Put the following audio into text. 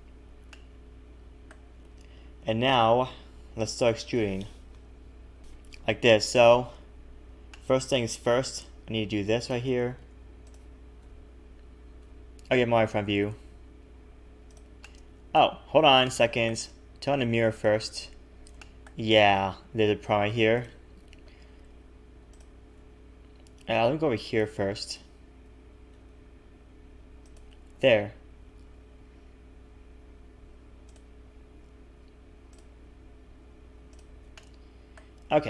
And now let's start extruding like this. So first things first, I need to do this right here. I'll get my front view. Oh, hold on a second. Turn on the mirror first. Yeah, there's a problem right here. Let me go over here first. There. Okay,